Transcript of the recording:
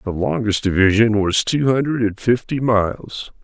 The longest division was 250 miles.